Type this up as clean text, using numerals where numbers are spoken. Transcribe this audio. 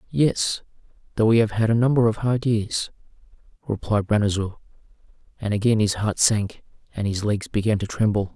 "Yes, though we have had a number of hard years," replied Branazor, and again his heart sank and his legs began to tremble.